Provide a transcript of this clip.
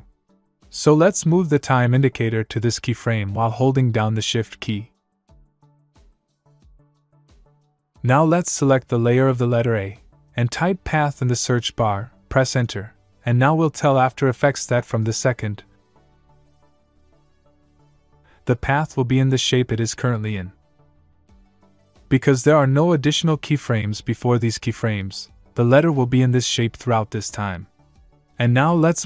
So let's move the time indicator to this keyframe while holding down the Shift key. Now let's select the layer of the letter A, and type path in the search bar, press Enter, and now we'll tell After Effects that from the second, the path will be in the shape it is currently in. Because there are no additional keyframes before these keyframes, the letter will be in this shape throughout this time. And now let's